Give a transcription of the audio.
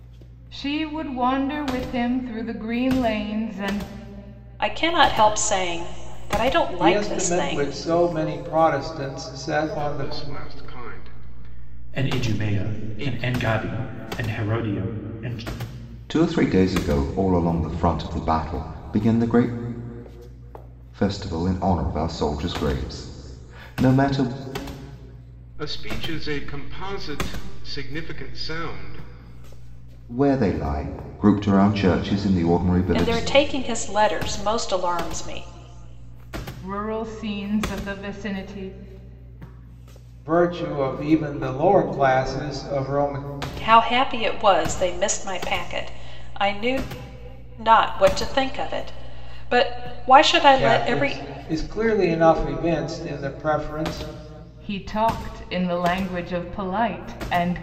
She would wander with him through the green lanes and... I cannot help saying that I don't like this thing. The instrument which so many Protestants set on the last kind. And Idumea, and Engabi, and Herodio, and... 2 or 3 days ago, all along the front of the battle, began the great festival in honor of our soldiers' graves. No matter... A speech is a composite, significant sound. Where they lie, grouped around churches in the ordinary village. And they're taking his letters most alarms me. Rural scenes of the vicinity. Virtue of even the lower classes of Roman. How happy it was they missed my packet. I knew not what to think of it. But why should I let every... is clearly enough evinced in the preference. He talked in the language of polite and